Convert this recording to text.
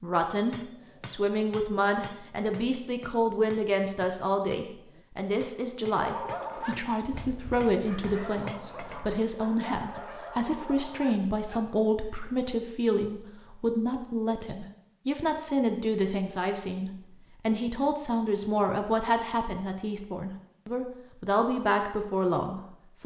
"Rotten. Swimming with mud, and a beastly cold wind against us all day. And this is July." He tried to throw it into the flames, but his own hands, as if restrained by some old primitive feeling, would not let him. "You've not seen it do the things I've seen." And he told Saunders more of what had happened at Eastbourne. "But I'll be back before long.